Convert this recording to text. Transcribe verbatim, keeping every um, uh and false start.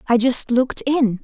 I just looked in.